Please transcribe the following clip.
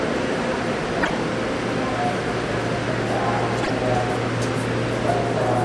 (no speech)